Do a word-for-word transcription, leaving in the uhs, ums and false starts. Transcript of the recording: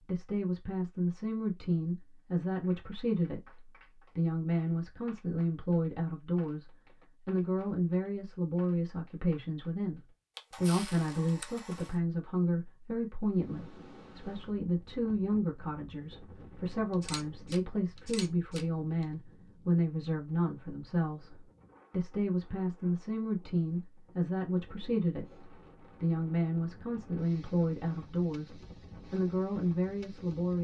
This day was passed in the same routine as that which preceded it. The young man was constantly employed out of doors, and the girl in various laborious occupations within. They often, I believe, suffered the pangs of hunger very poignantly, especially the two younger cottagers, for several times they placed food before the old man when they reserved none for themselves. This day was passed in the same routine as that which preceded it. The young man was constantly employed out of doors, and the girl in various laborious